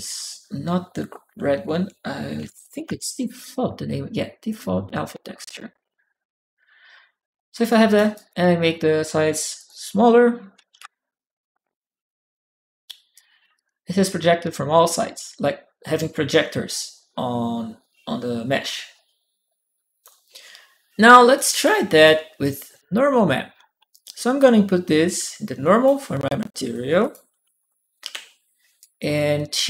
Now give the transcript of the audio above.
It's not the red one. I think it's default, the name. Yeah, default alpha texture. So if I have that and I make the size smaller, it is projected from all sides, like having projectors on the mesh. Now let's try that with normal map. So I'm going to put this in the normal for my material and